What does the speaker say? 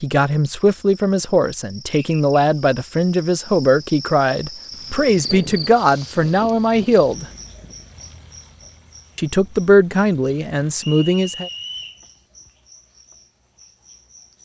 He got him swiftly from his horse, and taking the lad by the fringe of his hauberk, he cried, "Praise be to God, for now am I healed." She took the bird kindly, and smoothing his head,